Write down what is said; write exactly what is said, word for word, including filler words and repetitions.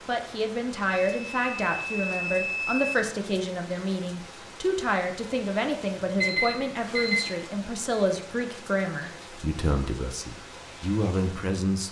But he had been tired and fagged out, he remembered, on the first occasion of their meeting, too tired to think of anything but his appointment at Broome Street and Priscilla's Greek grammar. You turned, Debussy. You are in presence